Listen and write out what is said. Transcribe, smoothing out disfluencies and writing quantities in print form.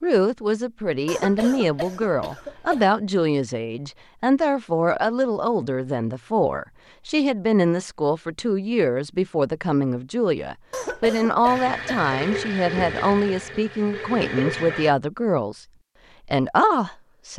Ruth was a pretty and amiable girl, about Julia's age, and therefore a little older than the four. She had been in the school for 2 years before the coming of Julia, but in all that time she had had only a speaking acquaintance with the other girls. And